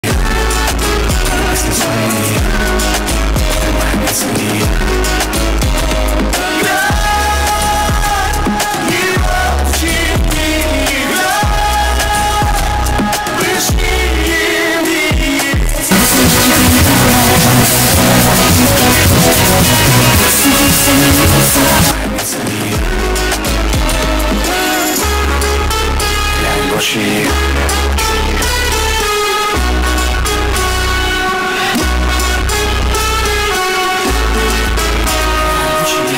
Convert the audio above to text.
(no speech)